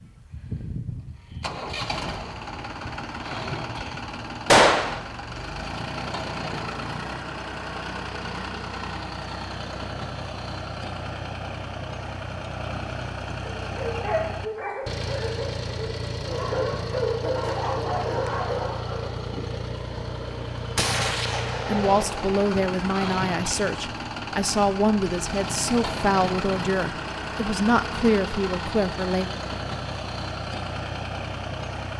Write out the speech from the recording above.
And whilst below there with mine eye I searched, I saw one with his head so foul with ordure, it was not clear if he were clerk or late.